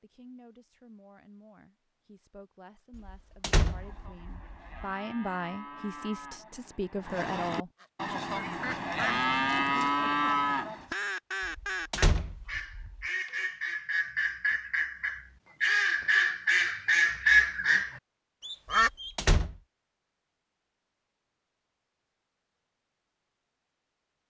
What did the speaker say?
The king noticed her more and more. He spoke less and less of the departed queen. By and by, he ceased to speak of her at all.